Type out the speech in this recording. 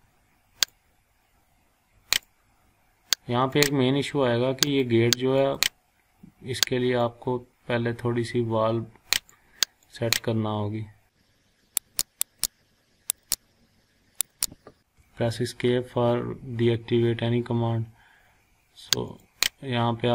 यहाँ पे एक मेन इशू आएगा कि ये गेट जो है इसके लिए आपको पहले थोड़ी सी वाल्व सेट करना होगी। Press escape for deactivate any command. सो यहाँ पे